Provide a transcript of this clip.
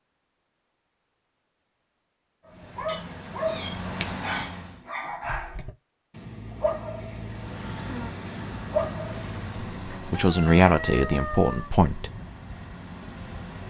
Which was in reality the important point.